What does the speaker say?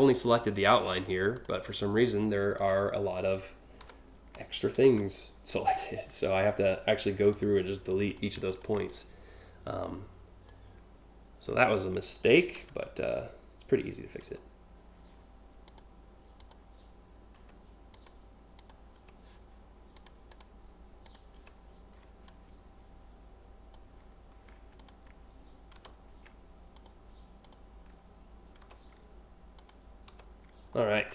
only selected the outline here, but for some reason there are a lot of extra things selected. So I have to actually go through and just delete each of those points. So that was a mistake, but it's pretty easy to fix it. All right.